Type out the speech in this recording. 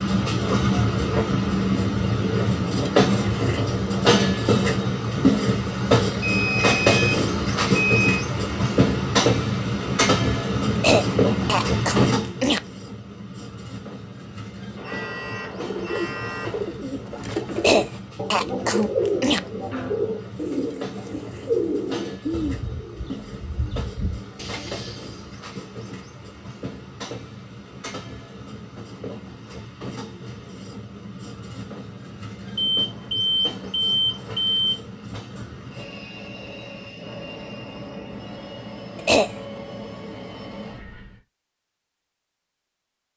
(no speech)